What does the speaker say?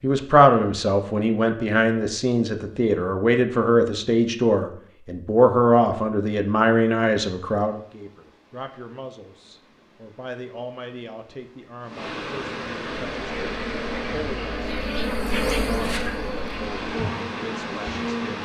He was proud of himself when he went behind the scenes at the theater or waited for her at the stage door and bore her off under the admiring eyes of a crowd of gapers. Drop your muzzles, or by the Almighty, I'll take the arm out of the person.